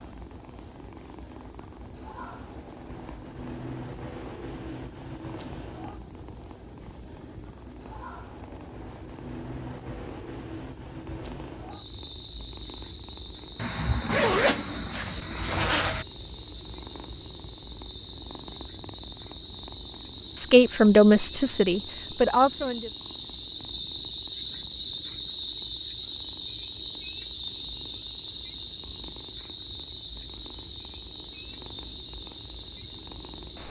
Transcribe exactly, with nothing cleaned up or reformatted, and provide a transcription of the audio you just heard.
Escape from domesticity, but also in